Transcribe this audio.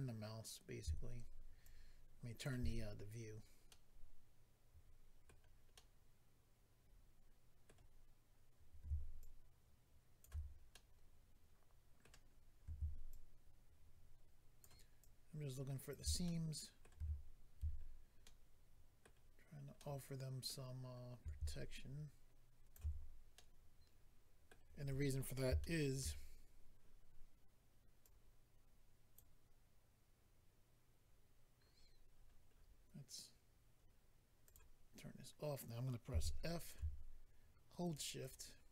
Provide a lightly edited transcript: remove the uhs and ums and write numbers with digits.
the mouse basically. Let me turn the view. I'm just looking for the seams, trying to offer them some protection. And the reason for that is let's turn this off now. I'm going to press F, hold shift,